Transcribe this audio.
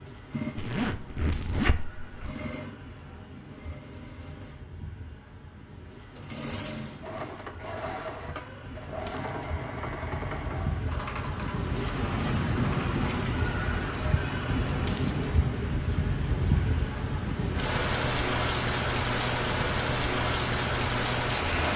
(no speech)